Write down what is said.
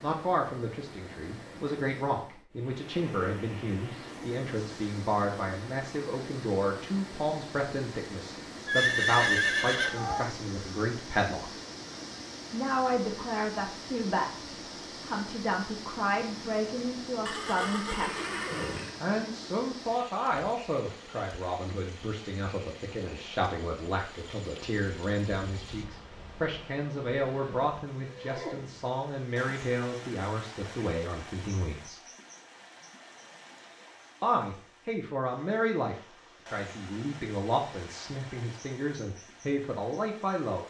Not far from the trysting tree was a great rock, in which a chamber had been hewn, the entrance being barred by a massive oaken door 2 palms' breadth in thickness, studded about with spikes and fastened with a great padlock. Now I declare that too bad, Humpty Dumpty cried, breaking into a sudden passion. And so thought I also, cried Robin Hood, bursting out of the thicket and shouting with laughter till the tears ran down his cheeks. Fresh cans of ale were brought, and with jest and song and merry tales the hour slipped away on fleeting wings. "Aye, hey for a merry life!" cried he, leaping aloft and snapping his fingers, "and hey for the life I love!